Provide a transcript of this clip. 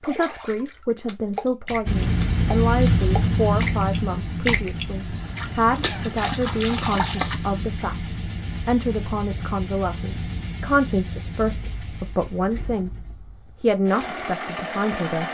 Cosette's grief, which had been so poignant and lively 4 or 5 months previously, had, without her being conscious of the fact, entered upon its convalescence, conscious at first of but one thing. He had not expected to find her there.